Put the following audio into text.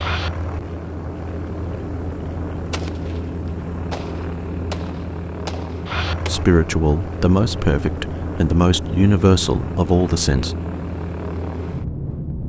Spiritual, the most perfect and the most universal of all the senses.